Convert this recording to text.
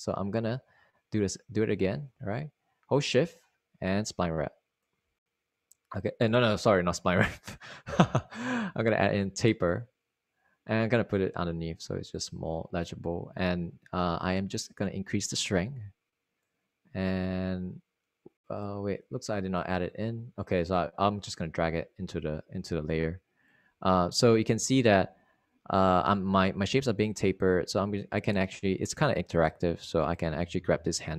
So I'm gonna do it again, all right? Hold shift and spline wrap. Okay, no, sorry, not spline wrap. I'm gonna add in taper, and I'm gonna put it underneath so it's just more legible. And I am just gonna increase the strength. And wait, looks like I did not add it in. Okay, so I'm just gonna drag it into the layer. So you can see that my shapes are being tapered, so I can actually, it's kind of interactive, so I can actually grab this hand